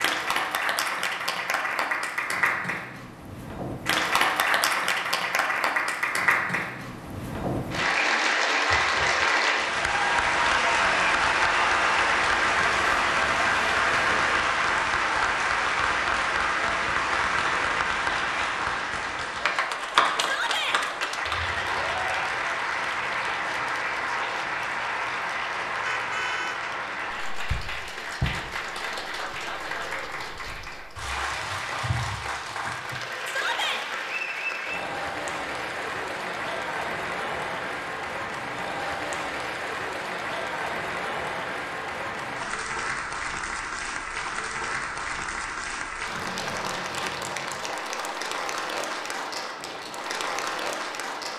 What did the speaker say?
(no speech)